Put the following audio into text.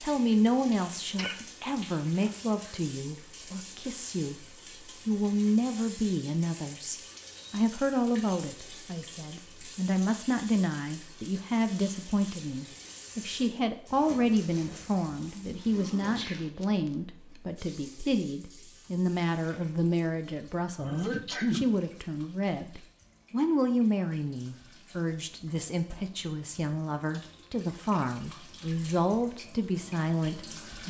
Tell me no one else shall ever make love to you or kiss you. You will never be another's." "I have heard all about it," I said, "and I must not deny that you have disappointed me." If she had already been informed that he was not to be blamed, but to be pitied, in the matter of the marriage at Brussels, she would have turned red. "When will you marry me?" urged this impetuous young lover. To the farm, resolved to be silent